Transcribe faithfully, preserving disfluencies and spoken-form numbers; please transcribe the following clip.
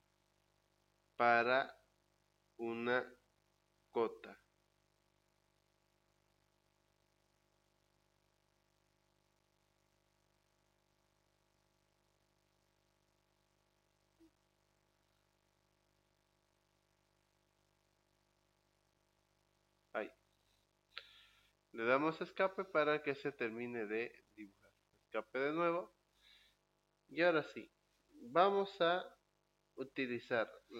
para una cota. Ahí. Le damos escape para que se termine de dibujar. Escape de nuevo. Y ahora sí, vamos a utilizar